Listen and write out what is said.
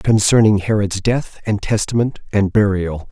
concerning Herod's death and testament and burial.